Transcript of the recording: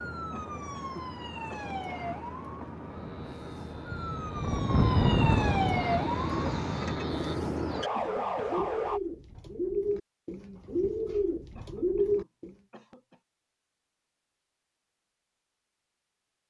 (no speech)